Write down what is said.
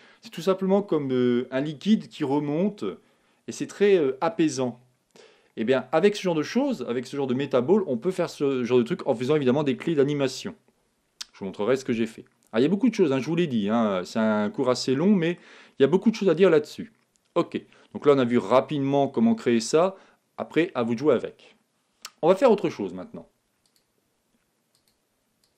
C'est tout simplement comme un liquide qui remonte et c'est très apaisant. Et bien, avec ce genre de choses, avec ce genre de métabole, on peut faire ce genre de truc en faisant évidemment des clés d'animation. Je vous montrerai ce que j'ai fait. Alors, il y a beaucoup de choses, je vous l'ai dit, c'est un cours assez long, mais il y a beaucoup de choses à dire là-dessus. Ok, donc là on a vu rapidement comment créer ça. Après, à vous de jouer avec. On va faire autre chose maintenant.